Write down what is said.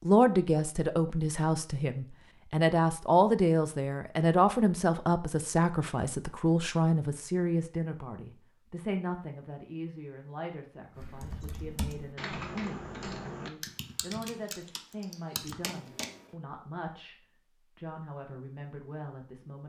Lord de Guest had opened his house to him, and had asked all the Dales there, and had offered himself up as a sacrifice at the cruel shrine of a serious dinner party, to say nothing of that easier and lighter sacrifice which he had made in an in order that this thing might be done. Not much. John, however, remembered well at this moment